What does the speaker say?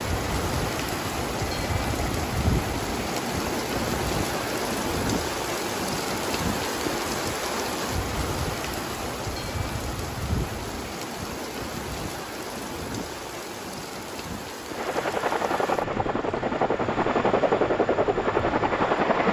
(no speech)